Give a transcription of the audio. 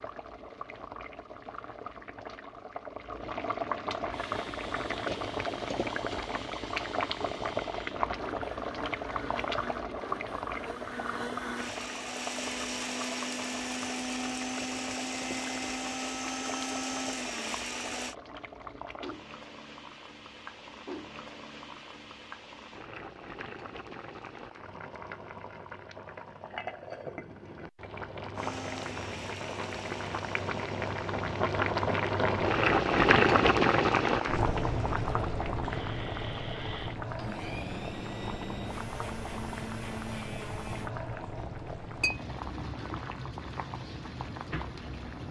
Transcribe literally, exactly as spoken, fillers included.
(no speech)